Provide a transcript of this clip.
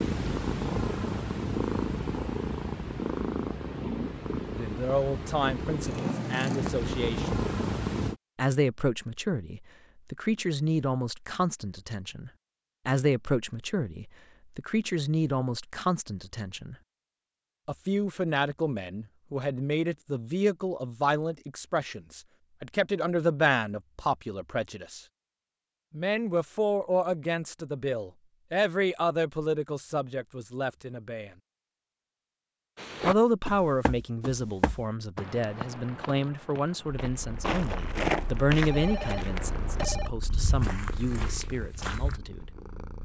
Literal-time principles and association. As they approach maturity, the creatures need almost constant attention. A few fanatical men who had made it the vehicle of violent expressions had kept it under the ban of popular prejudice. Men were for or against the bill. Every other political subject was left in abeyance. Although the power of making visible the forms of the dead has been claimed for one sort of incense only, the burning of any kind of incense is supposed to summon viewless spirits in multitude.